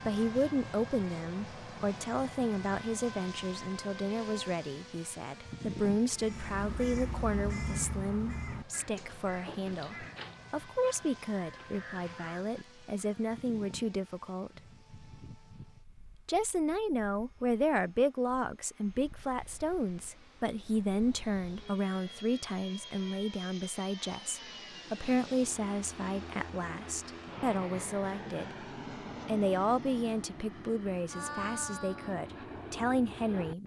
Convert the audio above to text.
But he wouldn't open them or tell a thing about his adventures until dinner was ready, he said. The broom stood proudly in the corner with a slim stick for a handle. Of course we could, replied Violet, as if nothing were too difficult. Jess and I know where there are big logs and big flat stones. But he then turned around 3 times and lay down beside Jess, apparently satisfied at last. Petal was selected, and they all began to pick blueberries as fast as they could, telling Henry